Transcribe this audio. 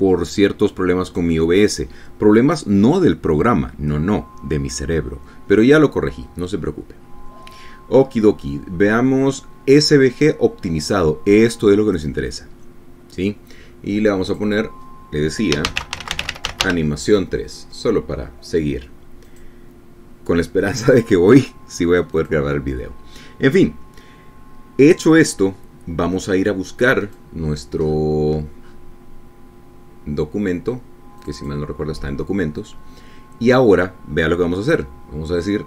por ciertos problemas con mi OBS. Problemas no del programa, no, de mi cerebro. Pero ya lo corregí, no se preocupe. Okidoki, veamos SVG optimizado. Esto es lo que nos interesa, ¿sí? Y le vamos a poner, le decía, animación 3, solo para seguir. Con la esperanza de que hoy sí voy a poder grabar el video. En fin, hecho esto, vamos a ir a buscar nuestro documento, que si mal no recuerdo está en documentos. Y ahora, vea lo que vamos a hacer. Vamos a decir